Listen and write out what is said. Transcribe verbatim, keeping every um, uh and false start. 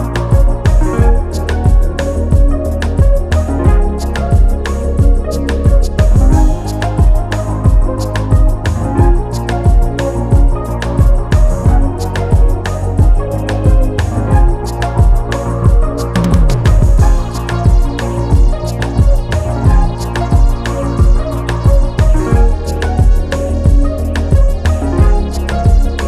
(no speech)